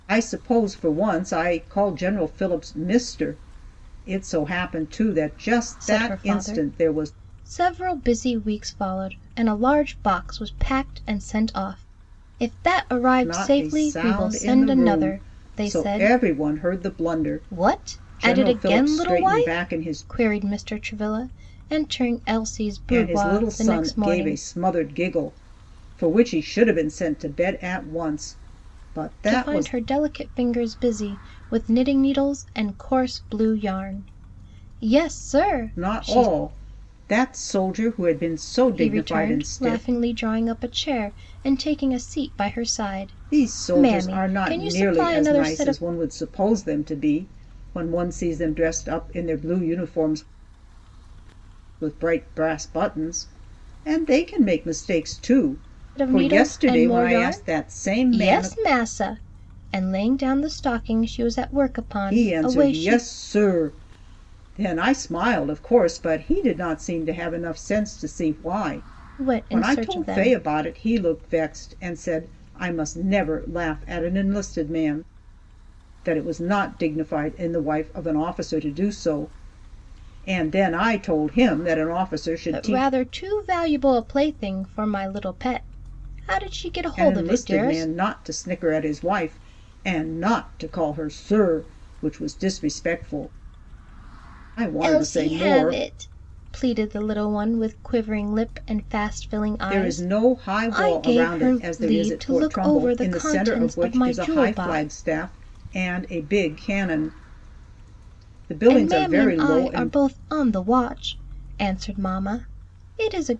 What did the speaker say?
I suppose for once I called General Phillips "Mr." It so happened, too, that just that instant there was... Several busy weeks followed, and a large box was packed and sent off. "If that arrived safely, we will send another," they said. So everyone heard the blunder. "What? At it again, little wife?" queried Mr. Travilla, entering Elsie's boudoir the next morning. And his little son gave a smothered giggle, for which he should have been sent to bed at once. But that was... to find her delicate fingers busy with knitting needles and coarse blue yarn. "Yes, sir." "Not all. That soldier who had been so dignified and stiff," laughingly drawing up a chair and taking a seat by her side. "These soldiers are not nearly as nice as one would suppose them to be when one sees them dressed up in their blue uniforms with bright brass buttons. And they can make mistakes, too. For yesterday when I asked that same man..." "Yes, massa." And laying down the stocking she was at work upon, he answered, "Yes, sir." Then I smiled, of course, but he did not seem to have enough sense to see why. When I told Fay about it, he looked vexed and said I must never laugh at an enlisted man, that it was not dignified in the wife of an officer to do so. And then I told him that an officer should teach... "Rather too valuable a plaything for my little pet. How did she get a hold of it, dearest?" An enlisted man not to snicker at his wife, and not to call her sir, which was disrespectful. I wanted to say more. "Elsie, have it," pleaded the little one with quivering lip and fast-filling eyes. There is no high wall around it as there is at Fort Trumbull, in the center of which is a high flagstaff and a big cannon. The buildings are very low, and both on the watch," answered Mamma. "It is a